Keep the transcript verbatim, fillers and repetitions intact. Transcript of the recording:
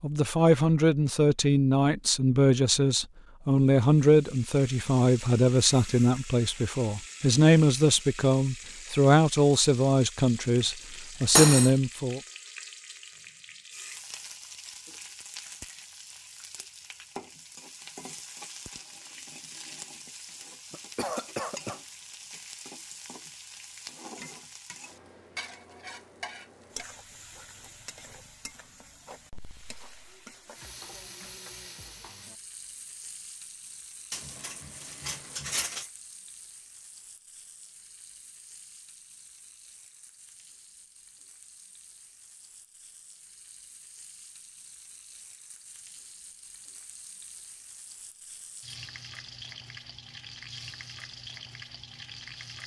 Of the five hundred thirteen knights and burgesses, only one hundred thirty-five had ever sat in that place before. His name has thus become, throughout all civilized countries, a synonym for